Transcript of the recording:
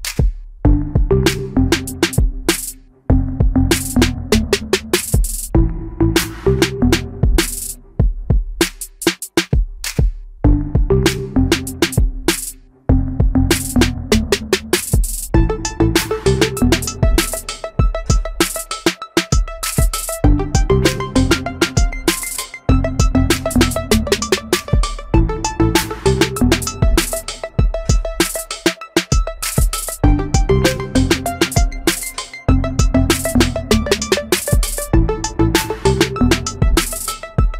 (no speech)